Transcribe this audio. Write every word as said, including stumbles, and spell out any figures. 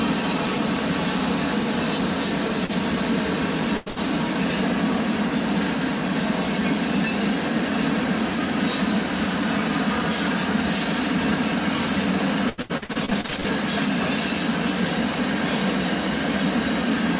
(no speech)